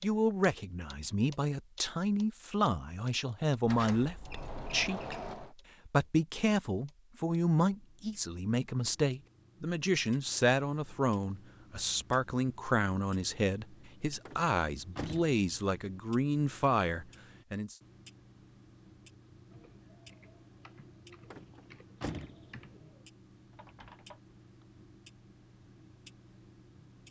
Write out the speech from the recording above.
You will recognize me by a tiny fly I shall have on my left cheek. But be careful, for you might easily make a mistake." The magician sat on a throne, a sparkling crown on his head. His eyes blazed like a green fire, and